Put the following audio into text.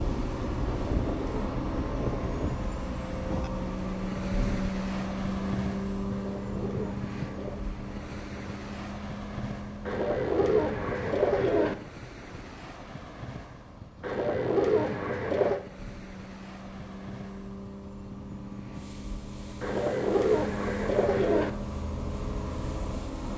(no speech)